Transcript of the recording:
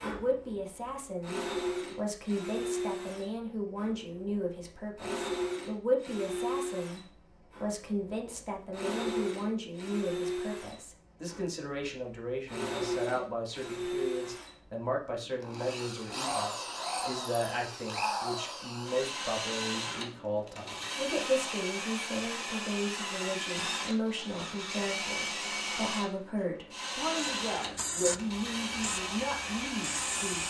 The would-be assassin was convinced that the man who warned you knew of his purpose. The would-be assassin was convinced that the man who warned you knew of his purpose. This consideration of duration, as set out by certain periods and marked by certain measures or epochs, is the acting which most properly we call time. Look at history and consider events of religion, emotional and character, that have occurred. Time is that where he knew he would not need to